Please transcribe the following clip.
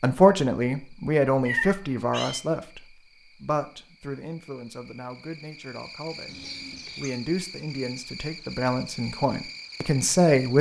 Unfortunately, we had only 50 Varas left, but through the influence of the now good-natured alcalde, we induced the Indians to take the balance in coin. I can say with